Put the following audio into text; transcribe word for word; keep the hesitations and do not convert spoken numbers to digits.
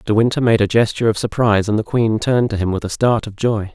De Winter made a gesture of surprise, and the Queen turned to him with a start of joy.